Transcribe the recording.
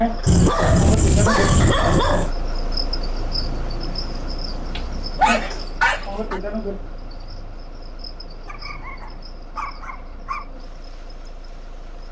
(no speech)